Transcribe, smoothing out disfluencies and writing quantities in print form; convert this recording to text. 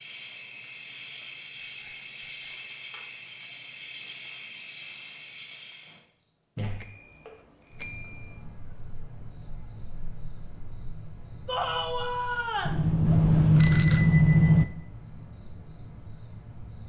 Yeah. Forward!